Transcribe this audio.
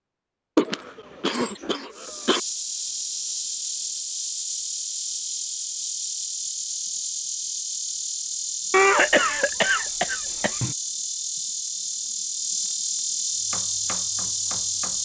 (no speech)